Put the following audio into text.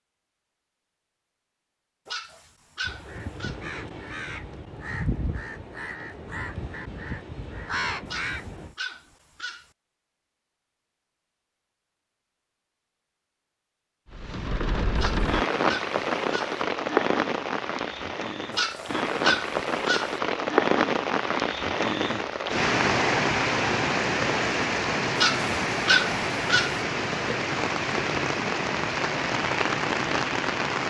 (no speech)